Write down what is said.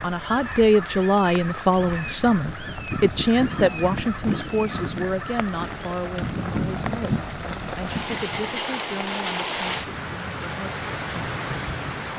On a hot day of July in the following summer, it chanced that Washington's forces were again not far away from Molly's home, and she took a difficult journey on the change of scene for headquarters.